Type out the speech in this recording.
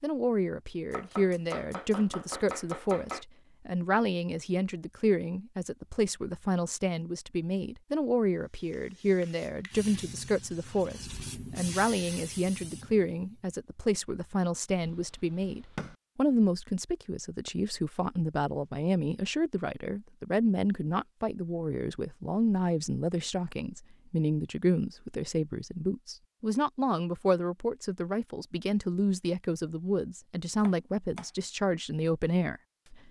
Then a warrior appeared, here and there, driven to the skirts of the forest, and rallying as he entered the clearing, as at the place where the final stand was to be made. Then a warrior appeared, here and there, driven to the skirts of the forest, and rallying as he entered the clearing, as at the place where the final stand was to be made. One of the most conspicuous of the chiefs who fought in the Battle of Miami assured the writer that the red men could not fight the warriors with long knives and leather stockings, meaning the dragoons with their sabers and boots. It was not long before the reports of the rifles began to lose the echoes of the woods and to sound like weapons discharged in the open air.